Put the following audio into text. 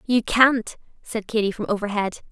You can't, said Kitty from overhead.